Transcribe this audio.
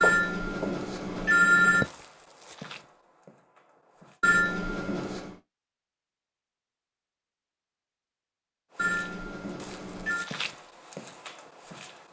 (no speech)